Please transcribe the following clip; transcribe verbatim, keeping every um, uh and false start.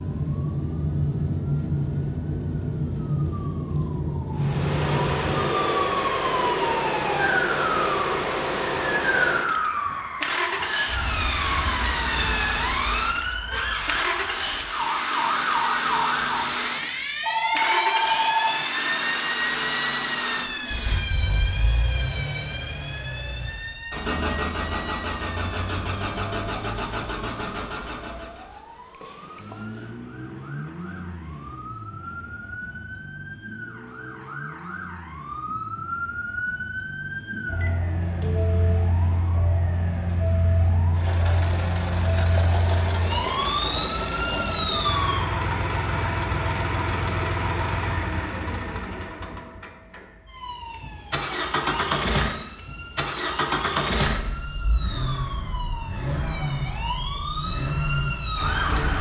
(no speech)